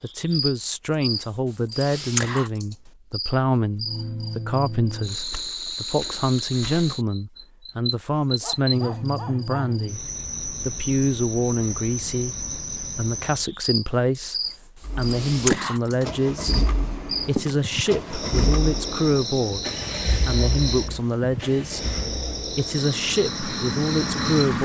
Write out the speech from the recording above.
The timbers strain to hold the dead and the living, the ploughmen, the carpenters, the fox-hunting gentlemen, and the farmers smelling of mutton brandy. The pews are worn and greasy, and the cassocks in place, and the hymn books on the ledges. It is a ship with all its crew aboard, and the hymn books on the ledges. It is a ship with all its crew aboard.